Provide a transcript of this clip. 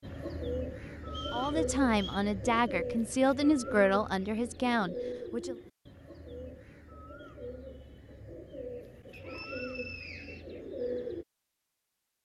all the time on a dagger concealed in his girdle under his gown, which